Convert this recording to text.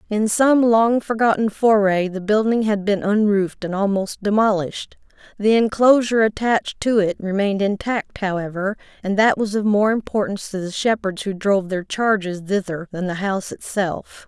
In some long-forgotten foray, the building had been unroofed and almost demolished. The enclosure attached to it remained intact, however, and that was of more importance to the shepherds who drove their charges thither than the house itself.